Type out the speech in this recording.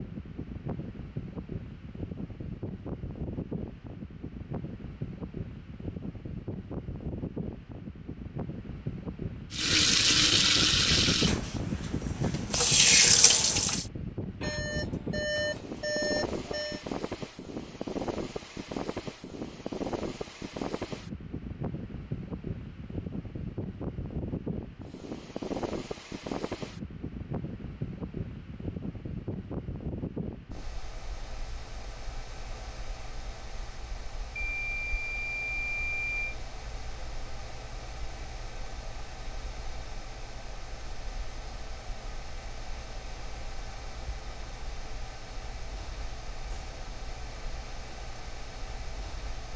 (no speech)